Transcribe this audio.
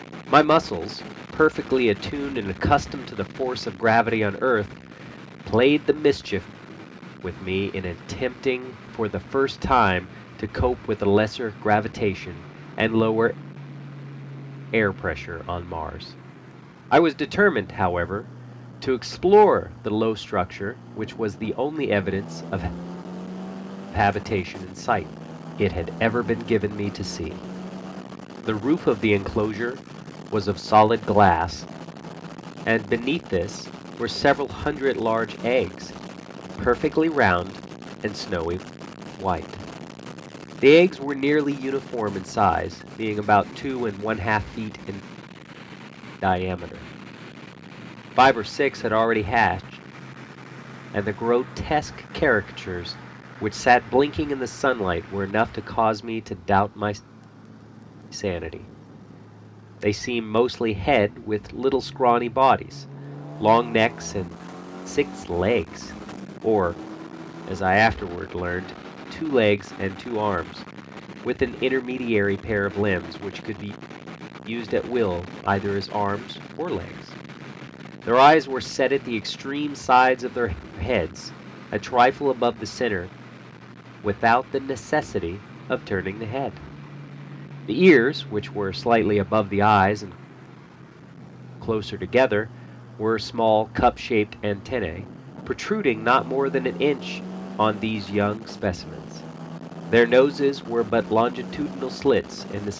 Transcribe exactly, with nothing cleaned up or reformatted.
My muscles, perfectly attuned and accustomed to the force of gravity on Earth, played the mischief with me in attempting for the first time to cope with the lesser gravitation and lower air pressure on Mars. I was determined, however, to explore the low structure which was the only evidence of habitation in sight it had ever been given me to see. The roof of the enclosure was of solid glass, and beneath this were several hundred large eggs, perfectly round and snowy white. The eggs were nearly uniform in size, being about two and one half feet in diameter. Five or six had already hatched, and the grotesque caricatures which sat blinking in the sunlight were enough to cause me to doubt my sanity. They seemed mostly head with little scrawny bodies, long necks, and six legs, or, as I afterward learned, two legs and two arms, with an intermediary pair of limbs which could be used at will either as arms or legs. Their eyes were set at the extreme sides of their heads, a trifle above the center, without the necessity of turning the head. The ears, which were slightly above the eyes and closer together, were small cup-shaped antennae, protruding not more than an inch on these young specimens. Their noses were but longitudinal slits in the